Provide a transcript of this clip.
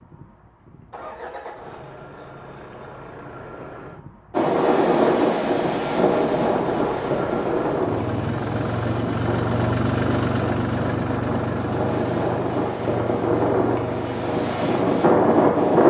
(no speech)